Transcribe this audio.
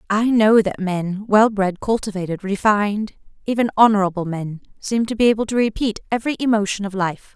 I know that men, well-bred, cultivated, refined, even honorable men, seem to be able to repeat every emotion of life.